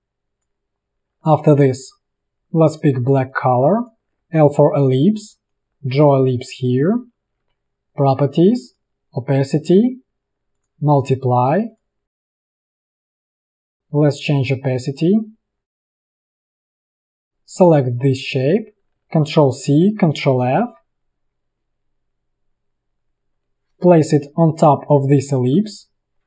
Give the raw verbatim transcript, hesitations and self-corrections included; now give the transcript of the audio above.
After this, let's pick black color, L for ellipse, draw ellipse here, properties, opacity, multiply. Let's change opacity. Select this shape, control C, control F. Place it on top of this ellipse.